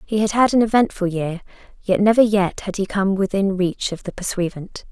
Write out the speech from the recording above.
He had had an eventful year, yet never yet had he come within reach of the pursuivant.